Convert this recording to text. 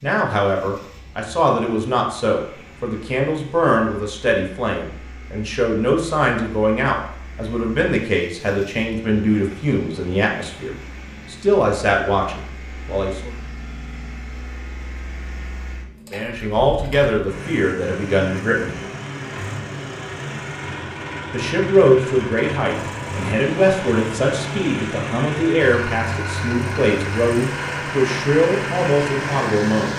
Now, however, I saw that it was not so, for the candles burned with a steady flame, and showed no signs of going out, as would have been the case had the change been due to fumes in the atmosphere. Still I sat watching, while I saw, banishing altogether the fear that had begun to grip me. The ship rose to a great height, and headed westward at such speed that the hum of the air past its smooth plates rose to a shrill, almost inaudible moan.